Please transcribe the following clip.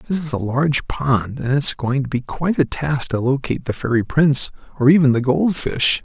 This is a large pond, and it's going to be quite a task to locate the fairy prince or even the goldfish.